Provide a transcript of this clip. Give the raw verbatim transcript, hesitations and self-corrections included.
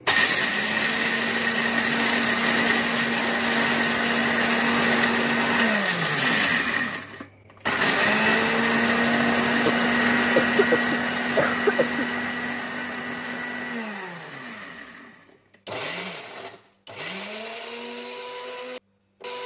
(no speech)